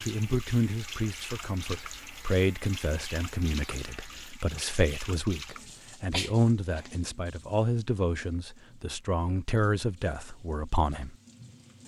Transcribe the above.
He importuned his priests for comfort, prayed, confessed, and communicated, but his faith was weak, and he owned that, in spite of all his devotions, the strong terrors of death were upon him.